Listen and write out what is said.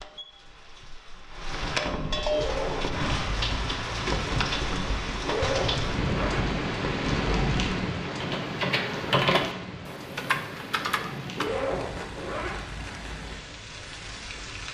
(no speech)